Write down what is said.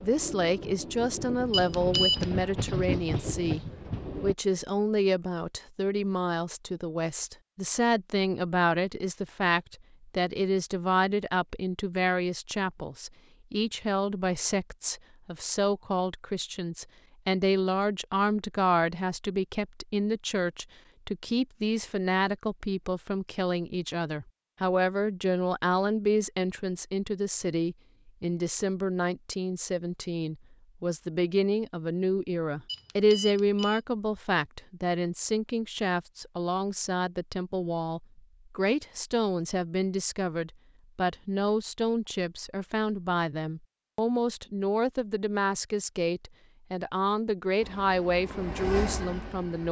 This lake is just on a level with the Mediterranean Sea, which is only about 30 miles to the west. The sad thing about it is the fact that it is divided up into various chapels, each held by sects of so-called Christians, and a large armed guard has to be kept in the church to keep these fanatical people from killing each other. However, General Allenby's entrance into the city in December 1917 was the beginning of a new era. It is a remarkable fact that in sinking shafts alongside the temple wall, great stones have been discovered, but no stone chips are found by them. Almost north of the Damascus Gate and on the great highway from Jerusalem from the